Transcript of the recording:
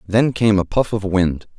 Then came a puff of wind,